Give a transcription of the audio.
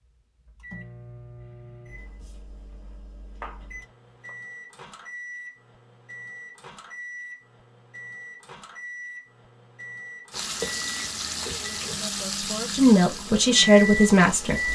Foraged in milk which he shared with his master.